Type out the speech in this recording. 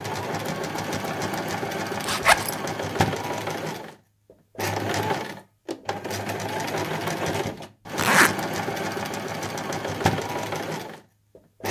(no speech)